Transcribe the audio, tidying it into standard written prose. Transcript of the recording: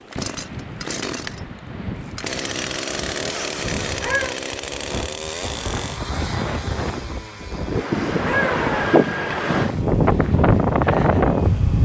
(no speech)